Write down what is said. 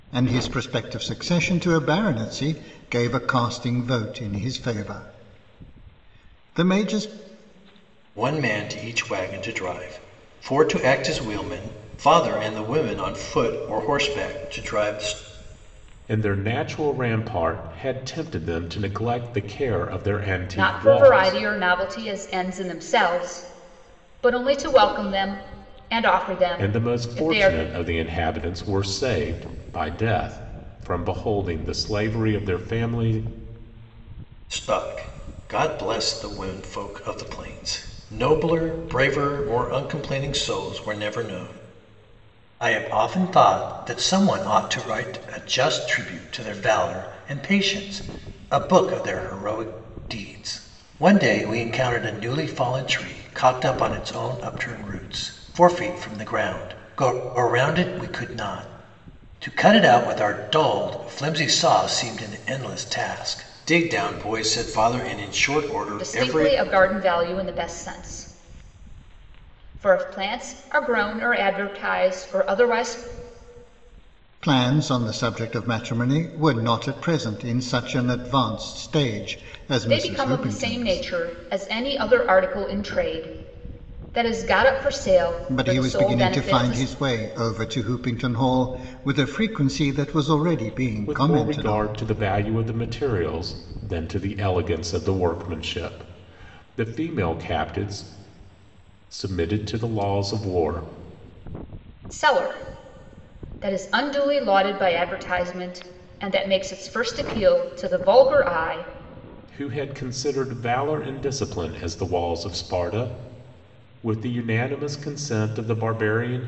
and his prospective succession to a baronetcy gave a casting vote in his favour. The Major's 1 man to each wagon to drive, 4 to act as wheelmen, father and the women on foot or horseback to drive. And their natural rampart had tempted them to neglect the care of their antique not for walls. Variety or novelty as ends in themselves, but only to welcome them and offer them. And the most fortunate of the inhabitants were saved by death from beholding the slavery of their family stock. God bless the women folk of the plains. Nobler, braver, more uncomplaining souls were never known. I have often thought that someone ought to write a just tribute to their valor and patience, a book of their heroic deeds. One day we encountered a newly fallen tree, cocked up on its own upturned roots, 4 feet from the ground. Go around it we could not. To cut it out with our dulled, flimsy saw seemed an endless task. Dig down, boys, said Father, and in short order distinctly a garden value in the best sense. For if plants are grown or advertised or otherwise... Plans on the subject of matrimony were not at present in such an advanced stage as Mrs. They become of the same nature as any other article in trade that is got up for sale. But he was beginning to find his way over to Hoopington Hall with a frequency that was already being commented on. With more regard to the value of the materials than to the elegance of the workmanship. The female captives submitted to the laws of war. Seller, that is unduly lauded by advertisement and that makes its first appeal to the vulgar eye, who had considered valor and discipline as the walls of Sparta, with the unanimous consent of the barbarian